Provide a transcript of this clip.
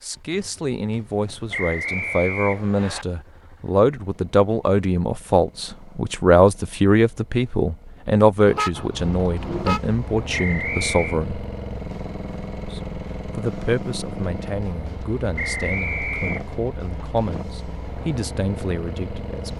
Scarcely any voice was raised in favour of a minister loaded with the double odium of faults which roused the fury of the people, and of virtues which annoyed and importuned the sovereign. For the purpose of maintaining a good understanding between the court and the commons, he disdainfully rejected as